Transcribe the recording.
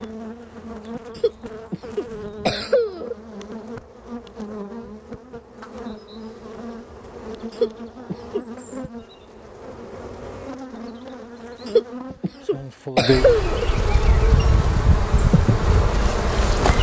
Som full of